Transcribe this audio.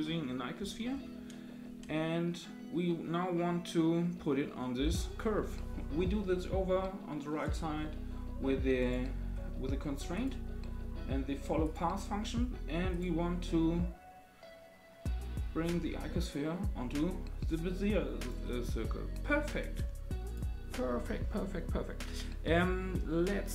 using an icosphere, and we now want to put it on this curve. We do this over on the right side with the constraint and the follow path function, and we want to bring the icosphere onto the Bezier circle. Perfect. Let's